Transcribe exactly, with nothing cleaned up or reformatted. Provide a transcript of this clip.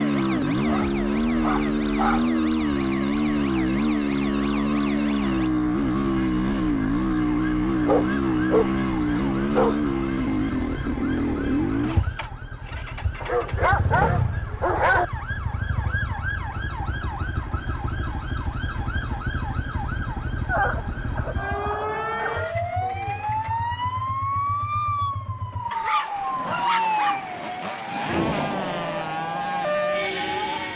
(no speech)